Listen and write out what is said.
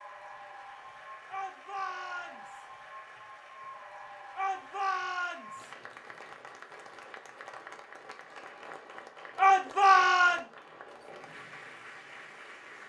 Advance! Advance! Advance!